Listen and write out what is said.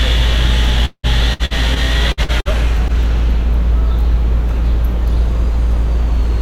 (no speech)